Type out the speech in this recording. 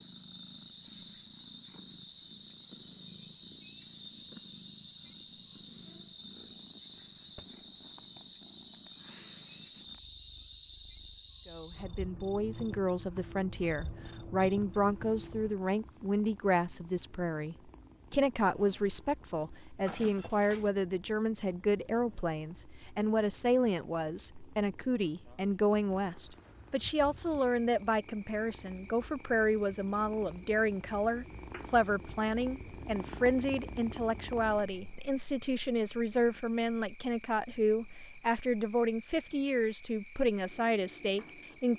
Had been boys and girls of the frontier, riding broncos through the rank, windy grass of this prairie. Kennicott was respectful as he inquired whether the Germans had good aeroplanes, and what a salient was, and a cootie, and going west. But she also learned that by comparison, Gopher Prairie was a model of daring color, clever planning, and frenzied intellectuality. The institution is reserved for men like Kennicott who, after devoting 50 years to putting aside his stake,